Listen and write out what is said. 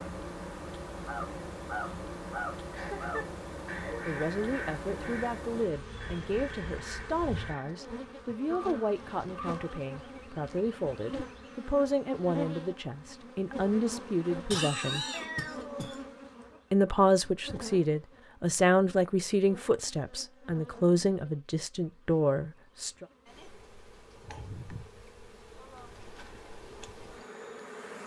With resolute effort threw back the lid, and gave to her astonished eyes the view of a white cotton counterpane, properly folded, reposing at one end of the chest, in undisputed possession. In the pause which succeeded, a sound like receding footsteps and the closing of a distant door struck.